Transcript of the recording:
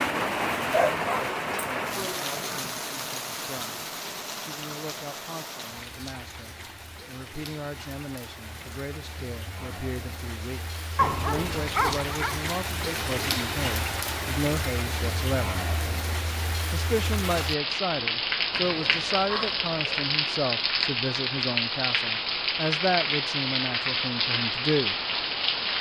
Keeping a lookout constantly at the master and repeating our examination with the greatest care for a period of 3 weeks. The English, the weather was remarkably pleasant and cold, with no haze whatsoever. Suspicion might be excited, so it was decided that Coniston himself should visit his own castle, as that would seem a natural thing for him to do.